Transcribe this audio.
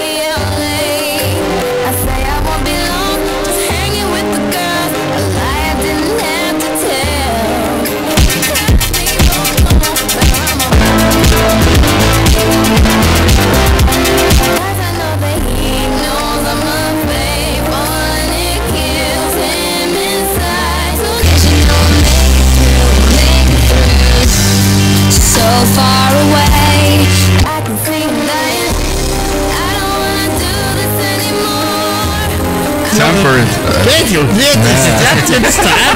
Far away, I can see him dying. I don't wanna do this anymore. Time for it. Thank you.